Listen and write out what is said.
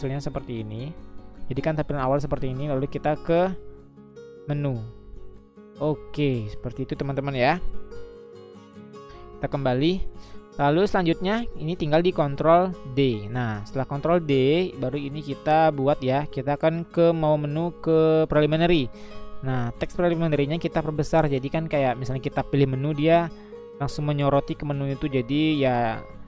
hasilnya seperti ini. Jadi kan tampilan awal seperti ini, lalu kita ke menu. Oke, seperti itu teman-teman ya. Kita kembali. Lalu selanjutnya ini tinggal di Ctrl D. Nah, setelah Ctrl D baru ini kita buat ya. Kita akan ke mau menu ke preliminary. Nah, teks preliminary-nya kita perbesar. Jadi kan kayak misalnya kita pilih menu, dia langsung menyoroti ke menu itu. Jadi ya